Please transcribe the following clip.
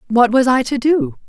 What was I to do?